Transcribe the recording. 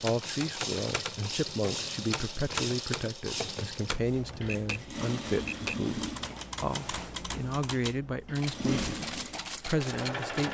All cease will, and chipmunks should be perpetually protected, as companions to man, unfit for food. All inaugurated by Ernest Mason, President of the State